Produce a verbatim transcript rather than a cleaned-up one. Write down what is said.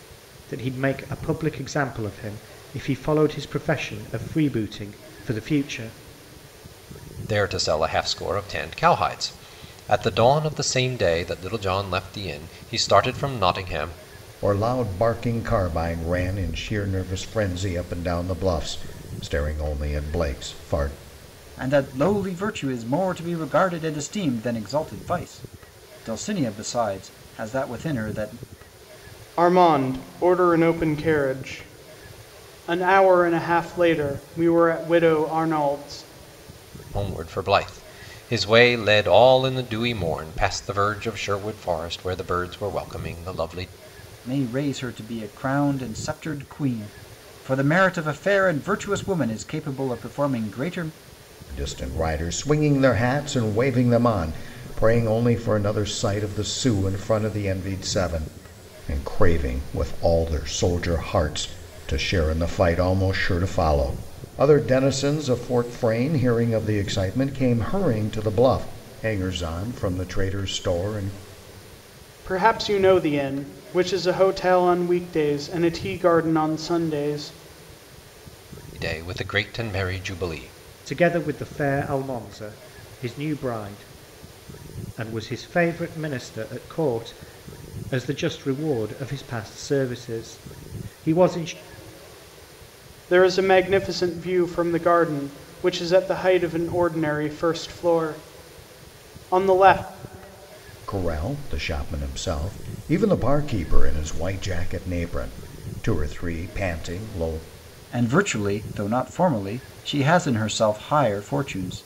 that he'd make a public example of him if he followed his profession of freebooting for the future. There to sell a half-score of tanned cowhides. At the dawn of the same day that Little John left the inn, he started from Nottingham, where loud barking carbine ran in sheer nervous frenzy up and down the bluffs, staring only at Blake's fart. And that lowly virtue is more to be regarded and esteemed than exalted vice. Dulcinea, besides, has that within her that... Armand, order an open carriage. An hour and a half later, we were at Widow Arnaud's. Homeward for Blythe. His way led all in the dewy morn, past the verge of Sherwood Forest, where the birds were welcoming the lovely... May raise her to be a crowned and sceptred queen, for the merit of a fair and virtuous woman is capable of performing greater... Distant riders swinging their hats and waving them on, praying only for another sight of the Sioux in front of the envied Seven, and craving with all their soldier hearts to share in the fight almost sure to follow. Other denizens of Fort Frayne, hearing of the excitement, came hurrying to the bluff, hangers-on from the trader's store and... Perhaps you know the inn, which is a hotel on weekdays and a tea garden on Sundays. Day with a great and merry jubilee. Together with the fair Almanza, his new bride, and was his favourite minister at court as the just reward of his past services. He was in... Sh- There is a magnificent view from the garden, which is at the height of an ordinary first floor. On the left, Corral, the shopman himself, even the barkeeper in his white jacket and apron, two or three panting, low. And virtually, though not formally, she has in herself higher fortunes.